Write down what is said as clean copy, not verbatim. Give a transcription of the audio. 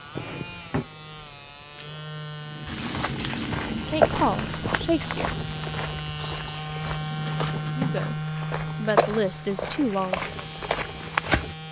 Shakespeare. You go. But the list is too long.